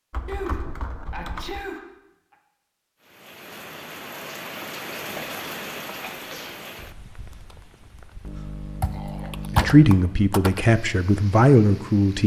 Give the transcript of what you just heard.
Treating the people they captured with violent cruelty